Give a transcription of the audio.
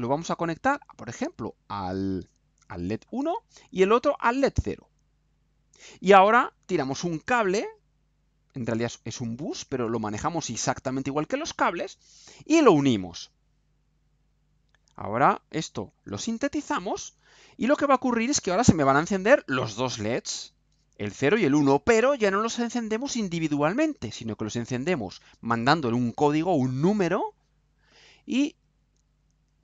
lo vamos a conectar, por ejemplo, al LED 1 y el otro al LED 0. Y ahora tiramos un cable, en realidad es un bus, pero lo manejamos exactamente igual que los cables, y lo unimos. Ahora esto lo sintetizamos y lo que va a ocurrir es que ahora se me van a encender los dos LEDs, el 0 y el 1, pero ya no los encendemos individualmente, sino que los encendemos mandándole un código, un número, y